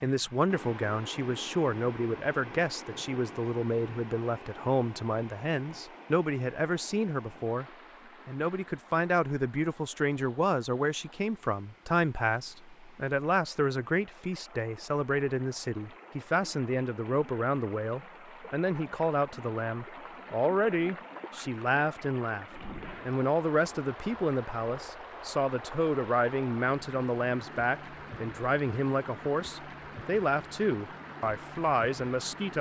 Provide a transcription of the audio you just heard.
In this wonderful gown she was sure nobody would ever guess that she was the little maid who had been left at home to mind the hens. Nobody had ever seen her before, and nobody could find out who the beautiful stranger was or where she came from. Time passed, and at last there was a great feast day celebrated in the city. He fastened the end of the rope around the whale, and then he called out to the lamb, "All ready!" She laughed and laughed, and when all the rest of the people in the palace saw the toad arriving mounted on the lamb's back and driving him like a horse, they laughed too. "By flies and mosquitoes!"